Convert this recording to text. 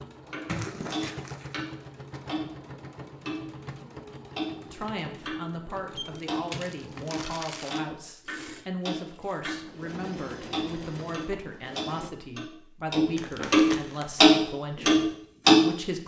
triumph on the part of the already more powerful house, and was of course remembered with the more bitter animosity by the weaker and less influential, which his